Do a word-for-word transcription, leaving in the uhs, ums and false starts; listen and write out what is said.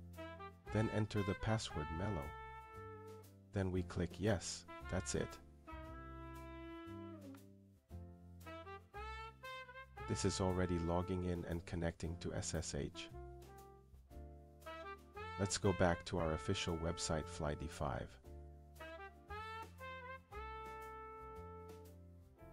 Then enter the password Mellow. Then we click yes, that's it. This is already logging in and connecting to S S H. Let's go back to our official website Fly D five.